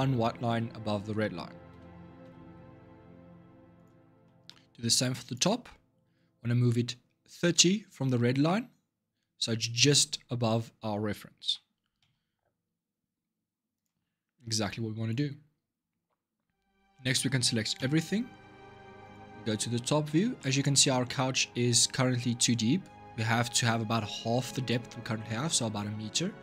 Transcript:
one white line above the red line. Do the same for the top. I want to move it 30 from the red line, so it's just above our reference. Exactly what we want to do. Next, we can select everything. Go to the top view. As you can see, our couch is currently too deep. We have to have about half the depth we currently have, so about 1 meter.